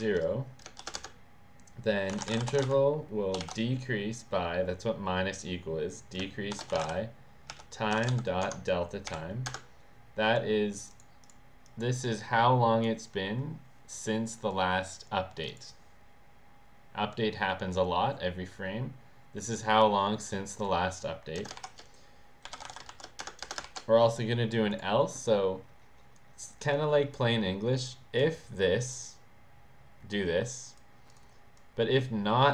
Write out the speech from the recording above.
0, then interval will decrease by, that's what minus equal is, decrease by time dot delta time. This is how long it's been since the last update. Update happens a lot every frame. This is how long since the last update. We're also going to do an else, so it's kind of like plain English. If this, do this. But if not